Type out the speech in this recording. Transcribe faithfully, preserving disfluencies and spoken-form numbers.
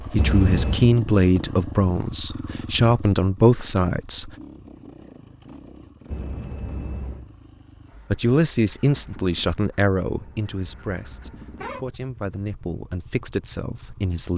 he drew his keen blade of bronze, sharpened on both sides. But Ulysses instantly shot an arrow into his breast, caught him by the nipple and fixed itself in his